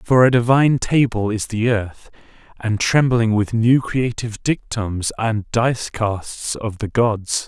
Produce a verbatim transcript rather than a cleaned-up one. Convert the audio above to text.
For a divine table is the earth, and trembling with new creative dictums and dice casts of the gods.